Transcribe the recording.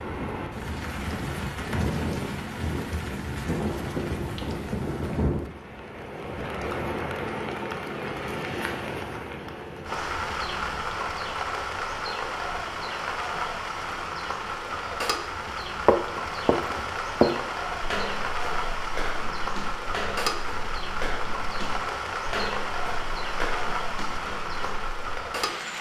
(no speech)